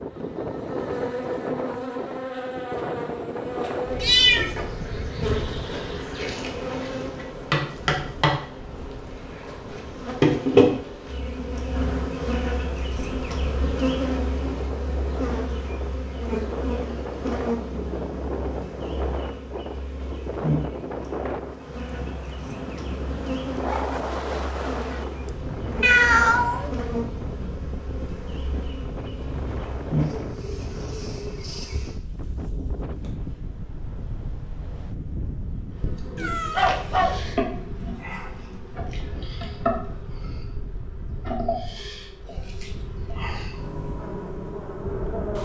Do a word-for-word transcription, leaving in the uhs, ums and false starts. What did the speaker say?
(no speech)